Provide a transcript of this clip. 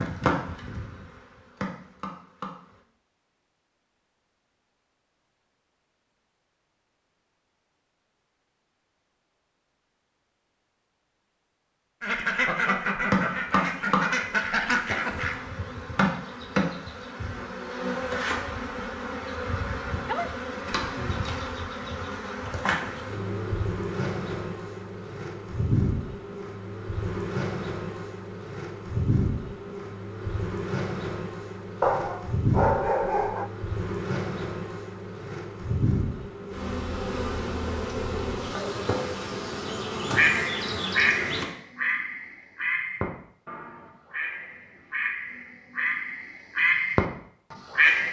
(no speech)